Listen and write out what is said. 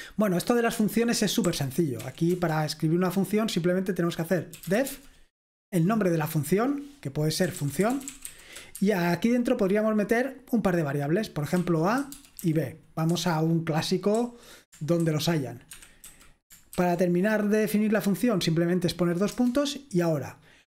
Bueno, esto de las funciones es súper sencillo. Aquí para escribir una función simplemente tenemos que hacer def, el nombre de la función, que puede ser función, y aquí dentro podríamos meter un par de variables, por ejemplo A y B. Vamos a un clásico donde los hayan. Para terminar de definir la función simplemente es poner 2 puntos y ahora,